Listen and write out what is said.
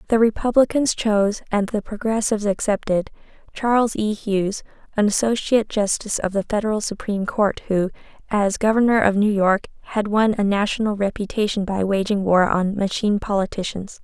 The Republicans chose, and the Progressives accepted, Charles E. Hughes, an Associate Justice of the Federal Supreme Court who, as governor of New York, had won a national reputation by waging war on machine politicians.